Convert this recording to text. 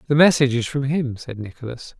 The message is from him, said Nicholas.